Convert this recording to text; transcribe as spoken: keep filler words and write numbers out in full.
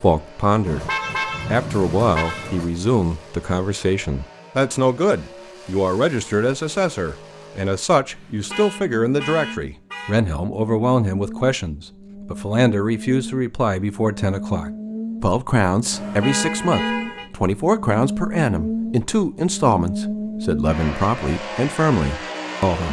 Falk pondered. After a while, he resumed the conversation. That's no good. You are registered as assessor, and as such, you still figure in the directory. Rehnhelm overwhelmed him with questions, but Philander refused to reply before ten o'clock. Twelve crowns every six months, twenty-four crowns per annum, in two installments, said Levin promptly and firmly. Oh,